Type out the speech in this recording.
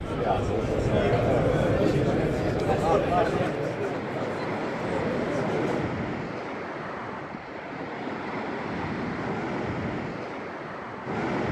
(no speech)